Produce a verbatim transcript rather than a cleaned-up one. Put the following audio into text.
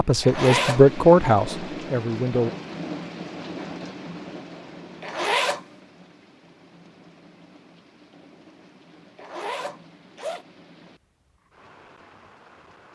Opposite was the brick courthouse. Every window